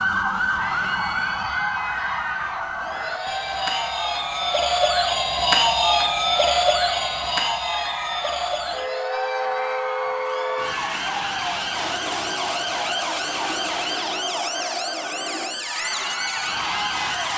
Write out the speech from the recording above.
(no speech)